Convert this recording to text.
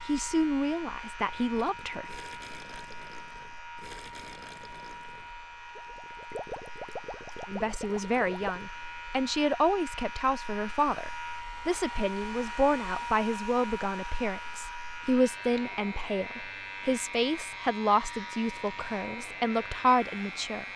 He soon realized that he loved her. Bessie was very young, and she had always kept house for her father. This opinion was borne out by his woebegone appearance. He was thin and pale. His face had lost its youthful curves and looked hard and mature.